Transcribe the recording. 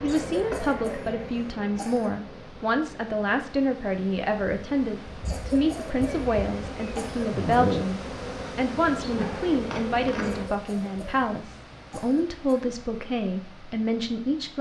He was seen in public but a few times more, once at the last dinner party he ever attended, to meet the Prince of Wales and the King of the Belgians, and once when the Queen invited him to Buckingham Palace, only to hold this bouquet and mention each